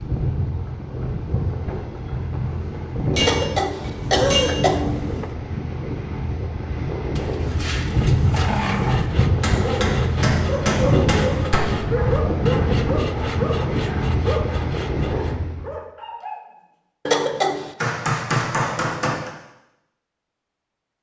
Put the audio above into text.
(no speech)